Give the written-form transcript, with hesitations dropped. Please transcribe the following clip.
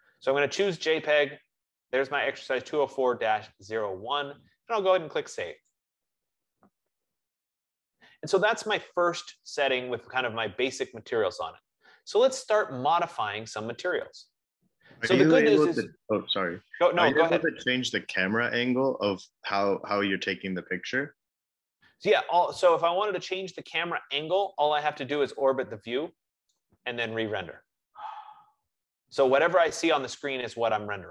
So I'm going to choose JPEG. There's my exercise 204-01, and I'll go ahead and click Save. And so that's my first setting with kind of my basic materials on it. So let's start modifying some materials. So the good news is, oh, sorry. Go ahead. To change the camera angle of how you're taking the picture? So yeah, so if I wanted to change the camera angle, all I have to do is orbit the view and then re-render. So whatever I see on the screen is what I'm rendering.